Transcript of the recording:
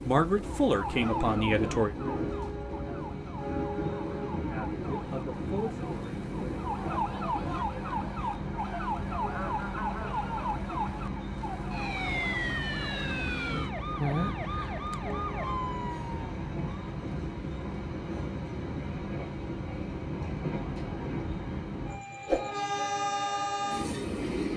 Margaret Fuller came upon the editorial of the fullest